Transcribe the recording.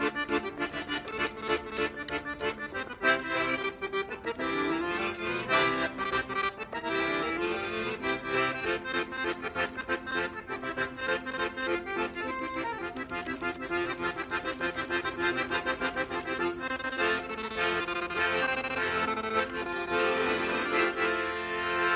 (no speech)